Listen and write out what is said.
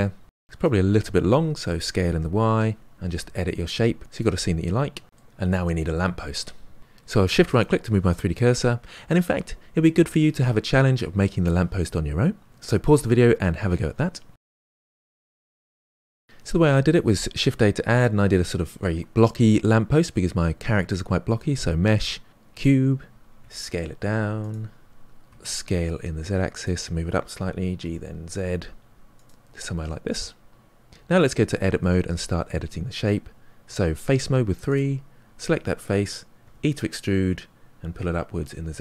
It's probably a little bit long, so scale in the Y and just edit your shape so you've got a scene that you like. And now we need a lamppost. So I'll shift right click to move my 3D cursor, and in fact it'll be good for you to have a challenge of making the lamppost on your own. So pause the video and have a go at that. So the way I did it was Shift A to add, and I did a sort of very blocky lamppost because my characters are quite blocky. So mesh, cube, scale it down, scale in the Z axis, move it up slightly, G then Z, somewhere like this. Now let's go to edit mode and start editing the shape. So face mode with 3, select that face, E to extrude and pull it upwards in the Z